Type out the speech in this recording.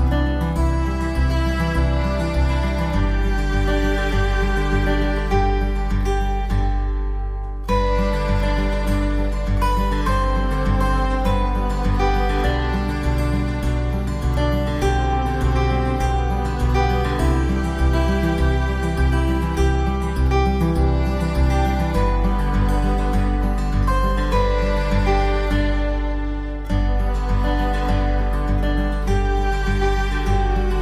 (no speech)